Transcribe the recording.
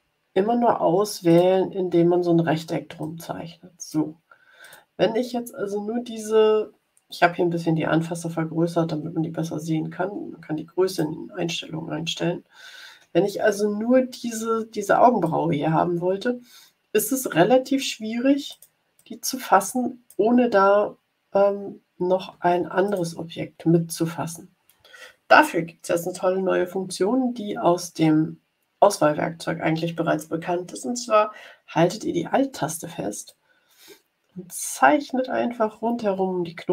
Immer nur auswählen, indem man so 'n Rechteck drum zeichnet. So. Wenn ich jetzt also nur diese ich habe hier 'n bisschen die Anfasser vergrößert, damit man die besser sehen kann. Man kann die Größe in den Einstellungen einstellen. Wenn ich also nur diese Augenbraue hier haben wollte, ist es relativ schwierig, die zu fassen, ohne da, noch ein anderes Objekt mitzufassen. Dafür gibt's jetzt 'ne tolle neue Funktion, die aus dem Auswahlwerkzeug eigentlich bereits bekannt ist. Und zwar haltet ihr die Alt-Taste fest und zeichnet einfach rundherum die